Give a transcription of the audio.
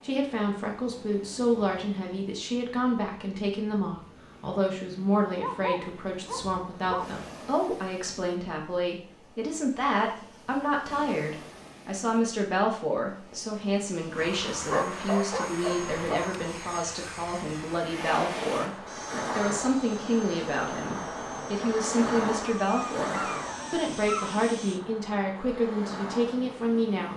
She had found Freckles' boots so large and heavy that she had gone back and taken them off, although she was mortally afraid to approach the swamp without them. "Oh," I explained happily, "it isn't that. I'm not tired. I saw Mr. Balfour, so handsome and gracious that I refused to believe there had ever been cause to call him Bloody Balfour. There was something kingly about him, yet he was simply Mr. Balfour. Couldn't break the heart of me entire quicker than to be taking it from me now.